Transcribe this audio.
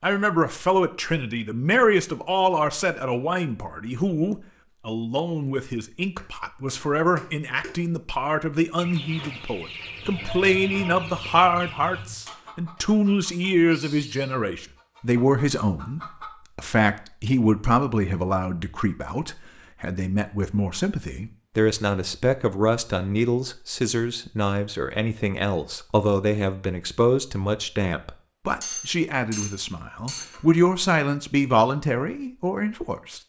I remember a fellow at Trinity, the merriest of all our set at a wine party, who, alone with his ink-pot, was forever enacting the part of the unheeded poet, complaining of the hard hearts and tuneless ears of his generation. They were his own, a fact he would probably have allowed to creep out had they met with more sympathy. There is not a speck of rust on needles, scissors, knives, or anything else, although they have been exposed to much damp. But, she added with a smile, would your silence be voluntary or enforced?